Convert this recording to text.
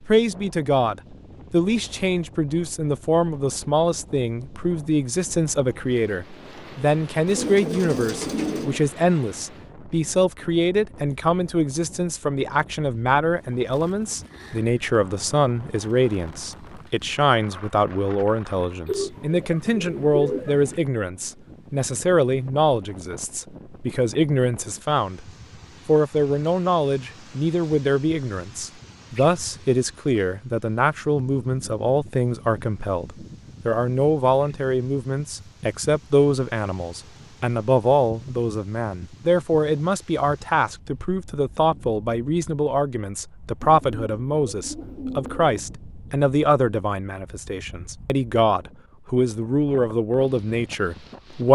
Praise be to God. The least change produced in the form of the smallest thing proves the existence of a creator. Then can this great universe, which is endless, be self-created and come into existence from the action of matter and the elements? The nature of the sun is radiance. It shines without will or intelligence. In the contingent world, there is ignorance. Necessarily, knowledge exists, because ignorance is found. For if there were no knowledge, neither would there be ignorance. Thus, it is clear that the natural movements of all things are compelled. There are no voluntary movements except those of animals, and above all, those of man. Therefore, it must be our task to prove to the thoughtful by reasonable arguments the prophethood of Moses, of Christ, and of the other divine manifestations. Almighty God, who is the ruler of the world of nature,